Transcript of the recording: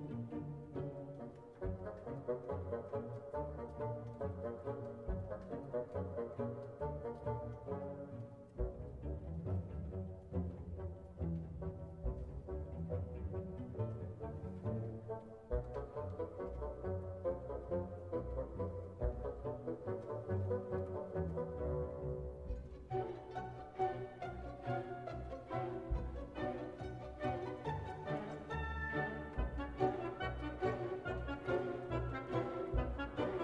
(no speech)